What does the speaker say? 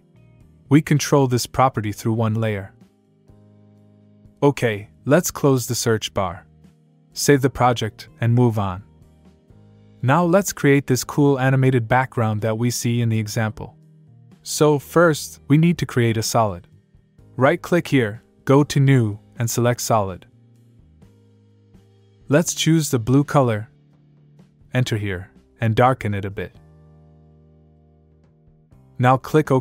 We control this property through one layer. Okay, let's close the search bar. Save the project and move on. Now let's create this cool animated background that we see in the example. So first, we need to create a solid. Right-click here, go to New, and select Solid. Let's choose the blue color, enter here, and darken it a bit. Now click OK.